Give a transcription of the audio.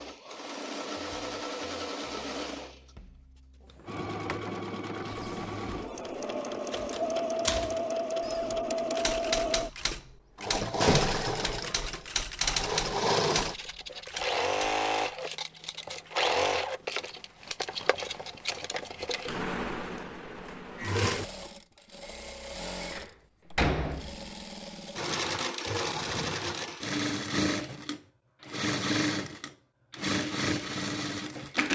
(no speech)